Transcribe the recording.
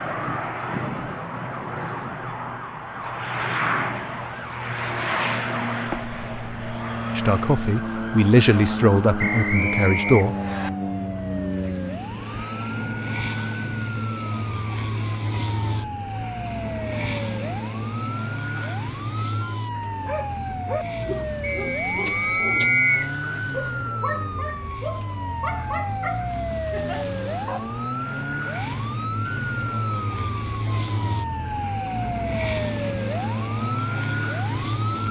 Finished our coffee, we leisurely strolled up and opened the carriage door.